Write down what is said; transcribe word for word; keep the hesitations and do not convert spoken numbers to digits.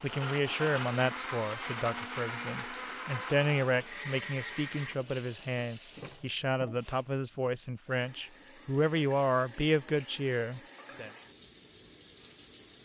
We can reassure him on that score, said Doctor Ferguson, and standing erect, making a speaking trumpet of his hands, he shouted at the top of his voice in French, "Whoever you are, be of good cheer."